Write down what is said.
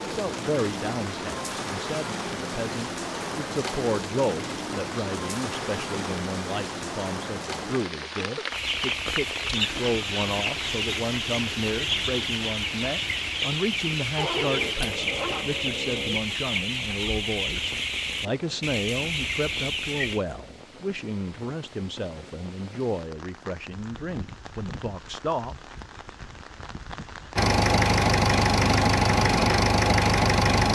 felt very downcast and saddened for the peasant. It's a poor joke that riding, especially when one lights upon such a brute as this, which kicks and throws one off so that one comes near breaking one's neck. On reaching the half-dark passage, Richard said to Moncharmin in a low voice, like a snail, he crept up to a well, wishing to rest himself and enjoy a refreshing drink. When the clock stopped,